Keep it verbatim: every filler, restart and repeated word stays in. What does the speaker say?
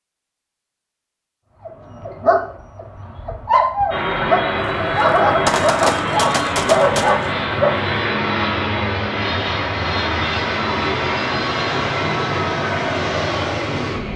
(no speech)